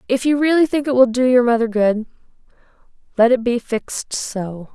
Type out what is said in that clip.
If you really think it will do your mother good, let it be fixed so.